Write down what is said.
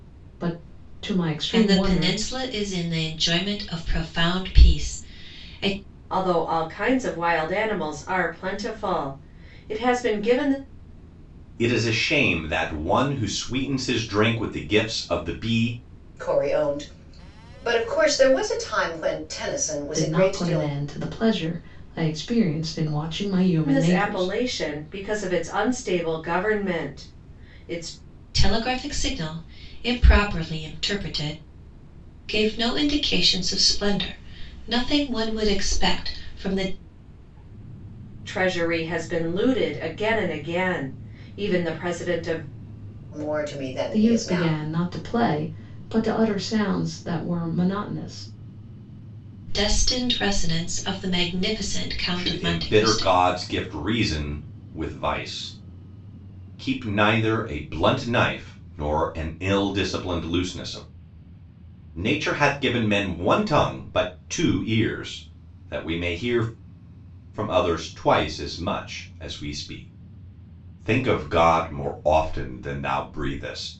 but to my extreme wonder... And the peninsula is in the enjoyment of profound peace. Although all kinds of wild animals are plentiful, it has been given... It is a shame that one who sweetens his drink with the gifts of the bee... Corey owned. But of course there was a time when Tennyson was in great deal... Did not put an end to the pleasure I experienced in watching my human neighbors. This appellation because of its unstable government. Its telegraphic signal, improperly interpreted, gave no indications of splendor, nothing one would expect from the... Treasury has been looted again and again. Even the president of... More to me than the youth began not to play, but to utter sounds that were monotonous. Destined residents of the magnificent Count of Monte Cristo. Bitter gods gift reason with vice. Keep neither a blunt knife nor an ill-disciplined looseness. Nature hath given men one tongue, but 2 ears, that we may hear from others twice as much as we speak. Think of God more often than thou breathest.